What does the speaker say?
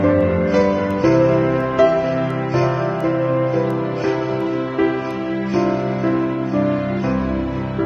(no speech)